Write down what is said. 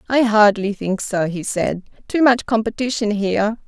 "I hardly think so," he said. "Too much competition here."